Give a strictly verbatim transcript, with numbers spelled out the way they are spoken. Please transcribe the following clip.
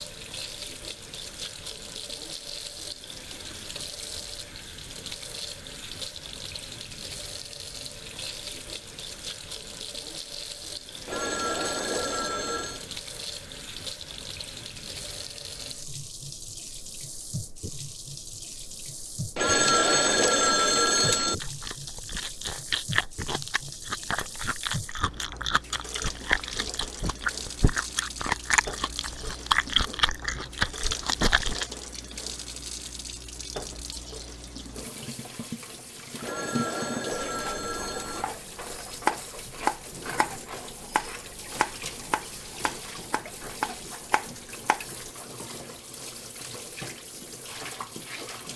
(no speech)